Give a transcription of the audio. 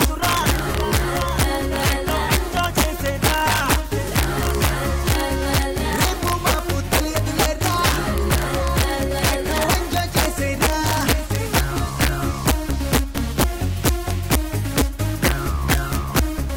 (no speech)